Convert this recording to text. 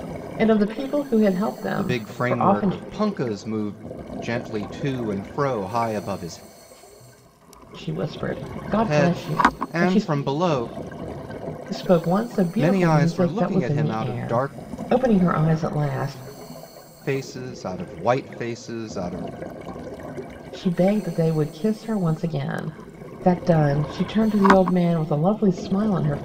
and of the people who had helped them. The big framework of punkas moved gently to and fro high above his head. She whispered, God bless you. And from below, spoke once a beautiful many eyes were looking at him out of dark, opening her eyes at last. Faces, out of white faces, out of... She begged that they would kiss her once again. That done, she turned to the old man with a lovely smile on her